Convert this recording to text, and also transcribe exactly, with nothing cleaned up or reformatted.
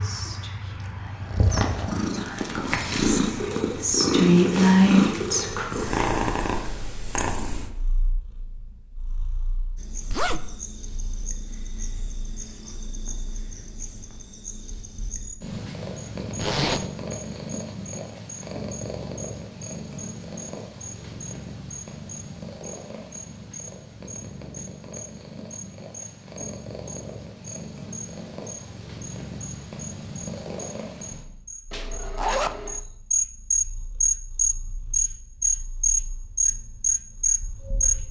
Street lights.